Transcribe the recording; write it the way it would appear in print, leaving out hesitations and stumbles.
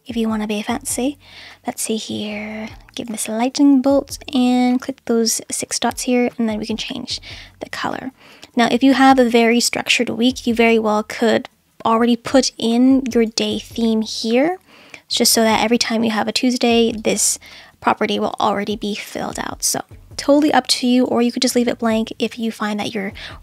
if you want to be fancy. Let's see here, give this a lightning bolt and click those 6 dots here, and then we can change the color. Now, if you have a very structured week, you very well could already put in your day theme here, just so that every time you have a Tuesday, this property will already be filled out. So totally up to you, or you could just leave it blank if you find that you're